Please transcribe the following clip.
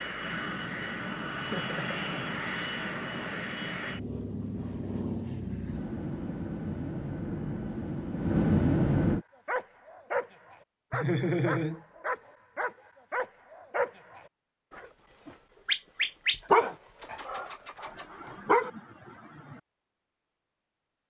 (no speech)